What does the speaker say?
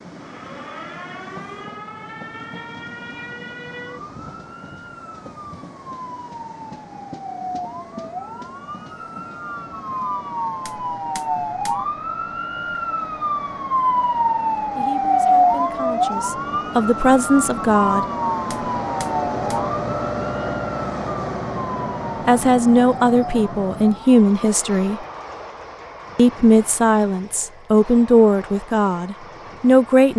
Of the presence of God, as has no other people in human history. Deep mid-silence, open-doored with God, no greatness